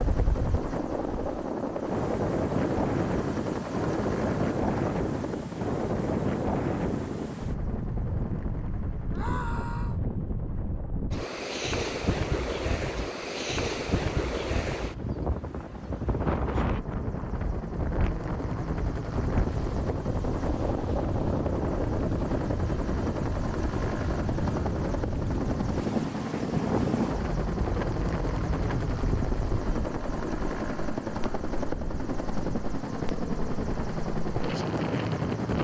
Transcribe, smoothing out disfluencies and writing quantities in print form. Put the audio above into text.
(no speech)